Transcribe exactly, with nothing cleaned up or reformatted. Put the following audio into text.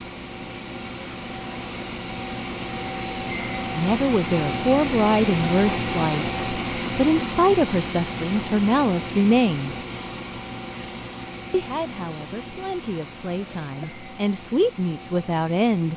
Never was there a poor bride in worse plight, but in spite of her sufferings her malice remained. She had, however, plenty of playtime, and sweetmeats without end.